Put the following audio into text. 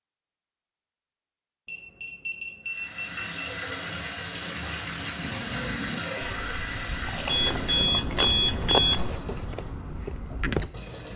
(no speech)